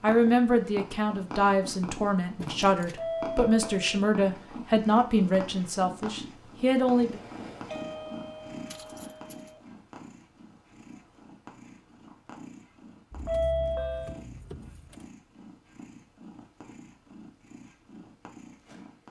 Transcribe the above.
I remembered the account of Dives in torment and shuddered. But Mr. Shimerda had not been rich and selfish. He had only been...